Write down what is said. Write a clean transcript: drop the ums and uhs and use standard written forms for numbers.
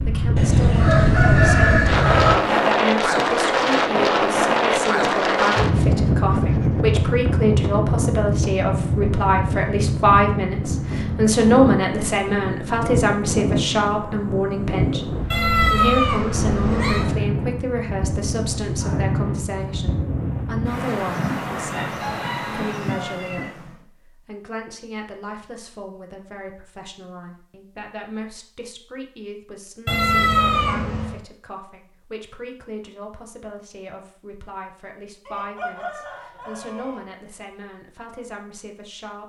The camp is still on and it's supposed to treat you with single-seated body fit of coughing, which precluded all possibility of reply for at least 5 minutes, and Sir Norman at the same moment felt his arm receive a sharp and warning pinch. And hereupon Sir Norman briefly and quickly rehearsed the substance of their conversation. "Another one," he said, coming leisurely up, and glancing at the lifeless form with a very professional eye. That most discreet youth was suddenly seized by a violent fit of coughing, which precluded all possibility of reply for at least 5 minutes, and Sir Norman at the same moment felt his arm receive a sharp